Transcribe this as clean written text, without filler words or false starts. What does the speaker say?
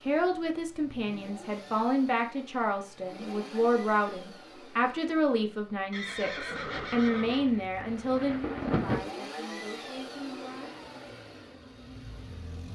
Harold with his companions had fallen back to Charleston with Lord Rawdon after the relief of '96, and remained there until the